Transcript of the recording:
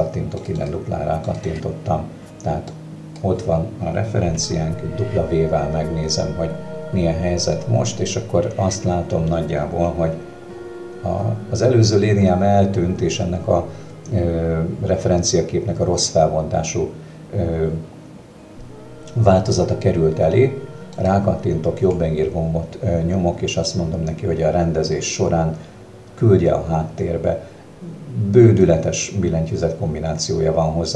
Kattintok innen duplára, kattintottam, tehát ott van a referenciánk, W-vel megnézem, hogy mi a helyzet most, és akkor azt látom nagyjából, hogy az előző léniám eltűnt, és ennek a referenciaképnek a rossz felbontású változata került elé. Rákattintok, jobbengér gombot nyomok, és azt mondom neki, hogy a rendezés során küldje a háttérbe. Bődületes billentyűzet kombinációja van hozzá.